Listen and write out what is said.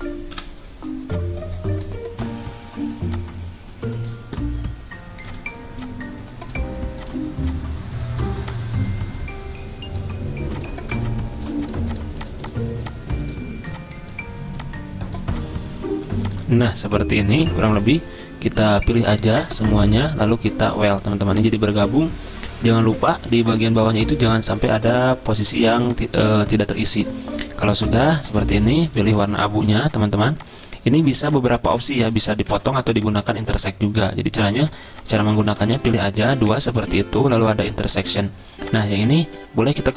Nah, seperti ini kurang lebih. Kita pilih aja semuanya, lalu kita well teman-teman. Ini jadi bergabung. Jangan lupa di bagian bawahnya itu jangan sampai ada posisi yang tidak terisi. Kalau sudah seperti ini, pilih warna abunya teman-teman. Ini bisa beberapa opsi ya, bisa dipotong atau digunakan intersect juga. Jadi cara menggunakannya pilih aja 2 seperti itu, lalu ada intersection. Nah, yang ini boleh kita